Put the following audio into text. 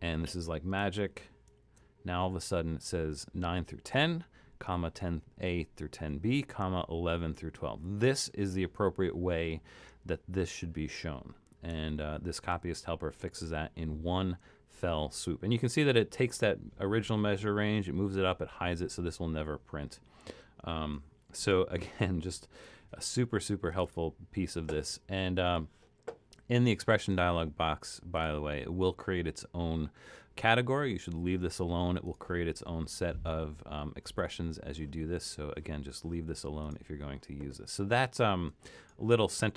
and this is like magic. Now all of a sudden it says 9 through 10, comma 10A through 10B, comma 11 through 12. This is the appropriate way that this should be shown. And this copyist helper fixes that in one fell swoop. And you can see that it takes that original measure range, it moves it up, it hides it, so this will never print. So again, just a super, super helpful piece of this. And in the expression dialog box, by the way, it will create its own category. You should leave this alone. It will create its own set of expressions as you do this. So again, just leave this alone if you're going to use this. So that's a little center